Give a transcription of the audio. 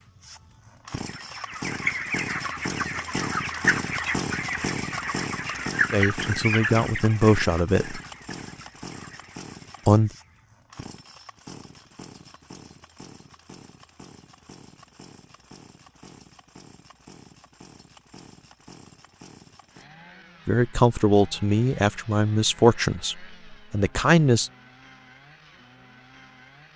Saved until they got within bowshot of it. 1. Very comfortable to me after my misfortunes, and the kindness